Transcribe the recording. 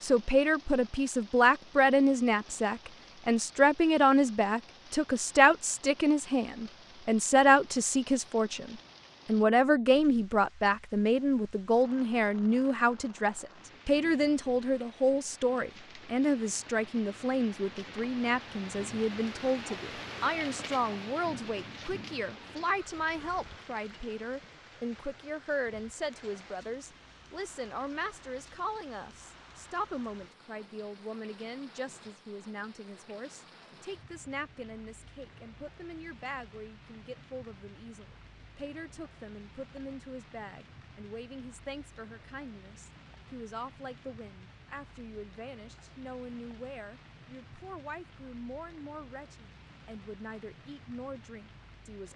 So Peter put a piece of black bread in his knapsack, and strapping it on his back, took a stout stick in his hand, and set out to seek his fortune. And whatever game he brought back, the maiden with the golden hair knew how to dress it. Peter then told her the whole story, and of his striking the flames with the 3 napkins as he had been told to do. "Iron strong, world's weight, Quick Ear, fly to my help," cried Peter. Then Quick Ear heard and said to his brothers, "Listen, our master is calling us." "Stop a moment," cried the old woman again, just as he was mounting his horse. "Take this napkin and this cake and put them in your bag where you can get hold of them easily." Peter took them and put them into his bag, and waving his thanks for her kindness, he was off like the wind. After you had vanished, no one knew where, your poor wife grew more and more wretched, and would neither eat nor drink. He was